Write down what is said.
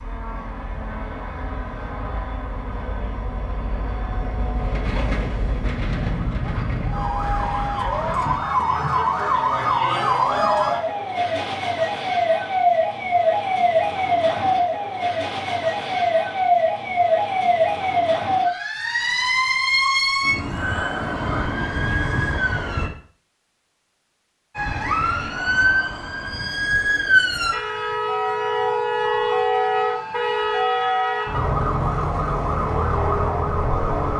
(no speech)